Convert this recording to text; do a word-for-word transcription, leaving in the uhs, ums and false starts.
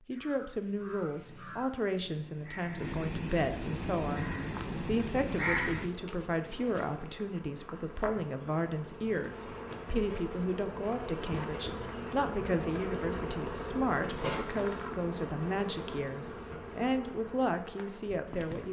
He drew up some new rules, alterations in the times of going to bed, and so on, the effect of which would be to provide fewer opportunities for the pulling of Varden's ears. Pity people who don't go up to Cambridge, not because the university is smart, but because those are the magic years, and with luck you see out there what you